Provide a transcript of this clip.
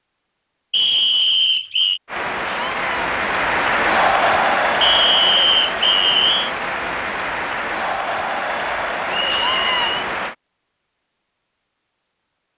(no speech)